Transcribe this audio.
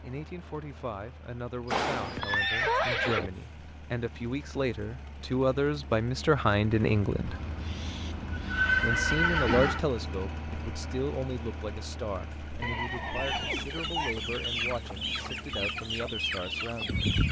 In 1845, another was found, however, in Germany, and a few weeks later, 2 others by Mr. Hind in England. When seen in a large telescope, it would still only look like a star, and it would require considerable labor and watching to sift it out from the other stars surrounding it.